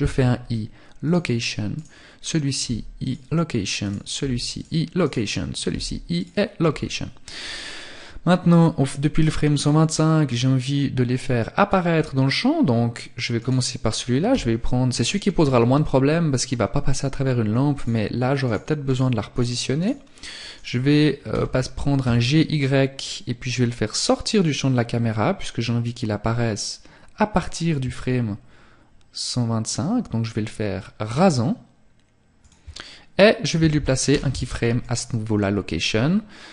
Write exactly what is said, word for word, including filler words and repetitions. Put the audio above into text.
Je fais un i location, celui-ci i location, celui-ci i location, celui-ci i et location. Maintenant, depuis le frame cent vingt-cinq, j'ai envie de les faire apparaître dans le champ, donc je vais commencer par celui-là, je vais prendre, c'est celui qui posera le moins de problèmes parce qu'il va pas passer à travers une lampe, mais là j'aurais peut-être besoin de la repositionner. Je vais euh, pas prendre un G Y et puis je vais le faire sortir du champ de la caméra puisque j'ai envie qu'il apparaisse à partir du frame cent vingt-cinq, donc je vais le faire rasant. Et je vais lui placer un keyframe à ce niveau-là, location.